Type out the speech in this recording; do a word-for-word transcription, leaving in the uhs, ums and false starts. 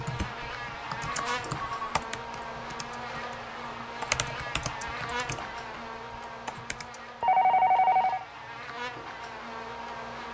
(no speech)